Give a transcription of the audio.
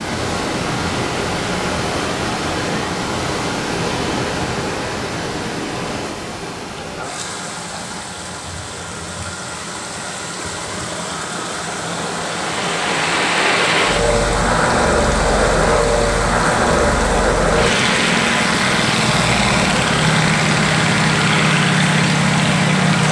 (no speech)